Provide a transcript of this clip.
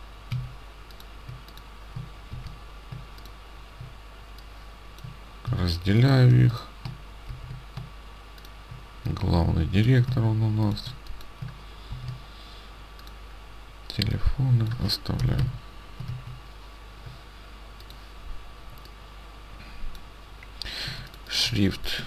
Разделяю их. Главный директор он у нас. Телефоны оставляю. Шрифт